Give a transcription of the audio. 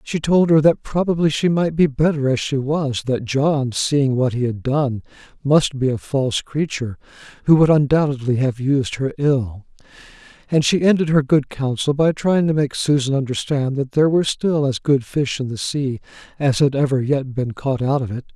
She told her that probably she might be better as she was, that John, seeing what he had done, must be a false creature, who would undoubtedly have used her ill. And she ended her good counsel by trying to make Susan understand that there were still as good fish in the sea as had ever yet been caught out of it.